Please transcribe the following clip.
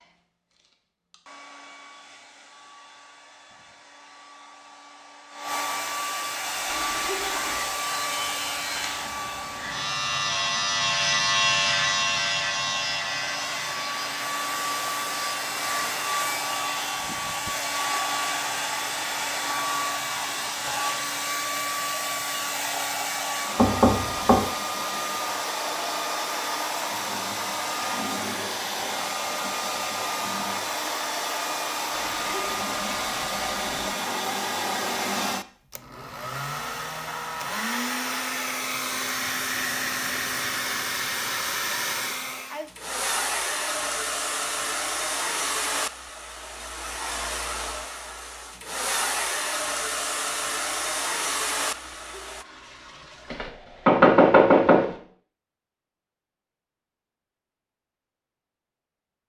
(no speech)